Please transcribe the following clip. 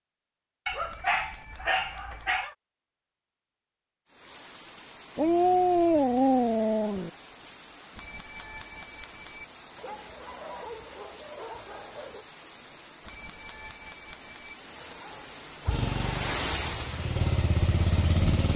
(no speech)